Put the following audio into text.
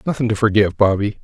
Nothing to forgive, Bobby.